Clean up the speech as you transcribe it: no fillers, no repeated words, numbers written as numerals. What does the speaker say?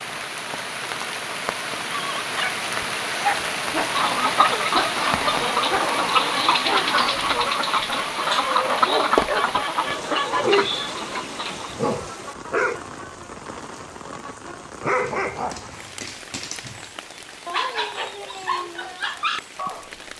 (no speech)